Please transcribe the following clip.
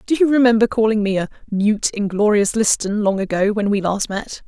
Do you remember calling me a mute, inglorious Liston long ago when we last met?